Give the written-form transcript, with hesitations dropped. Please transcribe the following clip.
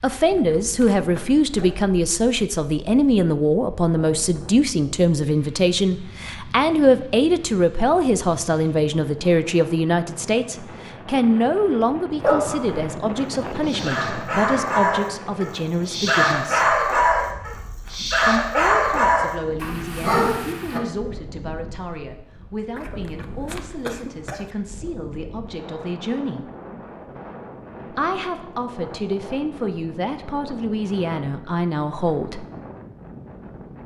Offenders who have refused to become the associates of the enemy in the war upon the most seducing terms of invitation, and who have aided to repel his hostile invasion of the territory of the United States, can no longer be considered as objects of punishment, but as objects of a generous forgiveness. From all parts of Lower Louisiana, people resorted to Barataria without being at all solicitous to conceal the object of their journey. I have offered to defend for you that part of Louisiana I now hold.